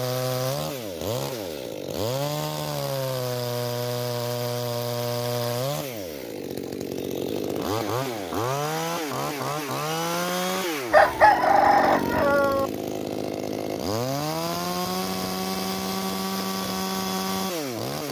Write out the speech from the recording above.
(no speech)